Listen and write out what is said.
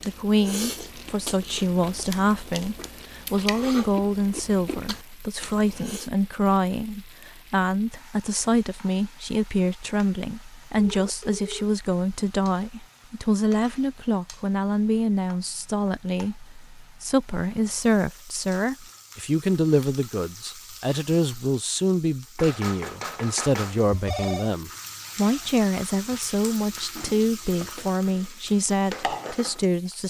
The queen, for such she was to have been, was all in gold and silver, but frightened and crying, and, at the sight of me, she appeared trembling, and just as if she was going to die. It was 11 o'clock when Allenby announced stolidly, "Supper is served, sir." "If you can deliver the goods, editors will soon be begging you, instead of your begging them." "My chair is ever so much too big for me," she said. "'Tis students to